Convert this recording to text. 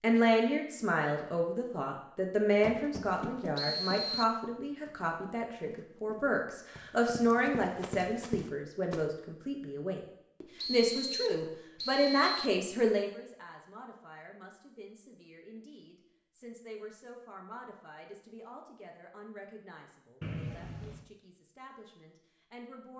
And Lanyard smiled over the thought that the man from Scotland Yard might profitably have copied that trick of poor Burke's, of snoring like the Seven Sleepers when most completely awake. This was true, but in that case her labours as modifier must have been severe indeed, since they were so far modified as to be altogether unrecognizable when they left Miss Chickie's establishment and were borne